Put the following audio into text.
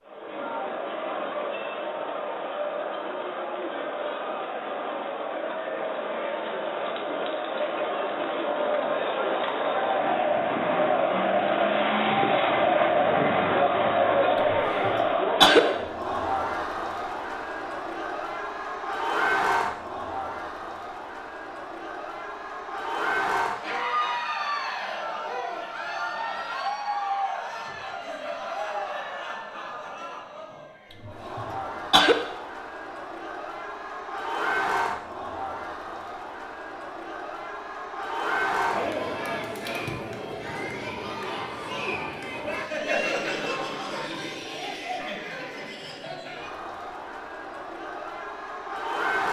(no speech)